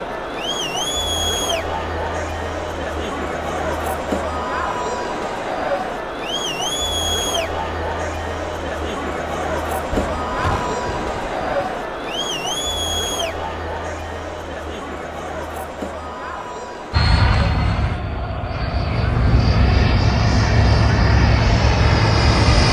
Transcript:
(no speech)